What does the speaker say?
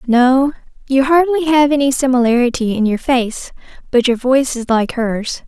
No, you hardly have any similarity in your face, but your voice is like hers.